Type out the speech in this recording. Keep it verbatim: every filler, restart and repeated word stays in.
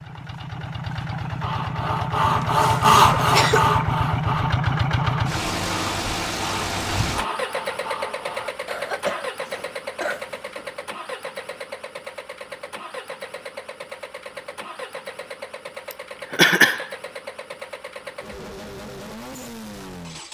(no speech)